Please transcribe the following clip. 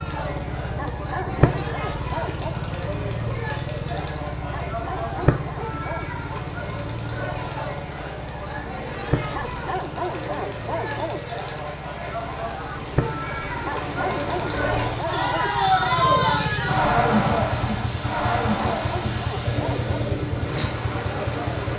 (no speech)